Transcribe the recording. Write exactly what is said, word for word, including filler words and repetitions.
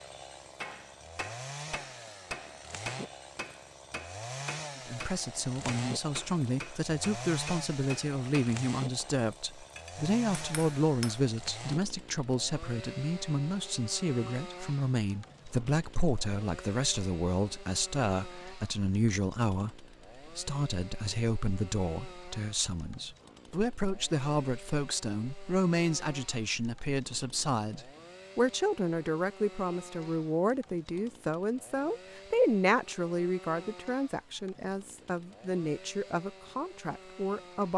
Impress it so on him so strongly that I took the responsibility of leaving him undisturbed. The day after Lord Loring's visit, domestic troubles separated me, to my most sincere regret, from Romaine. The Black Porter, like the rest of the world, astir at an unusual hour, started as he opened the door to her summons. As we approached the harbour at Folkestone, Romaine's agitation appeared to subside. Where children are directly promised a reward if they do so and so, they naturally regard the transaction as of the nature of a contract or a